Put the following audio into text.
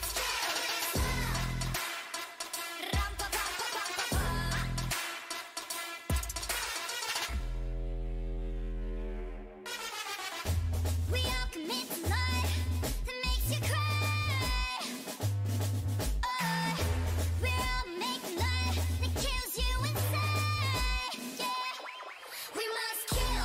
(no speech)